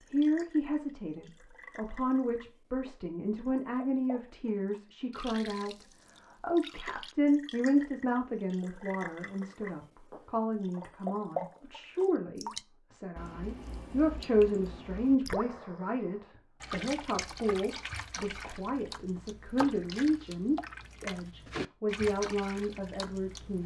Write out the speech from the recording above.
Here he hesitated, upon which, bursting into an agony of tears, she cried out, "Oh, Captain!" He rinsed his mouth again with water and stood up, calling me to come on. "But surely," said I, "you have chosen a strange place to write it. The hilltop pool, this quiet and secluded region." Edge was the outline of Edward King.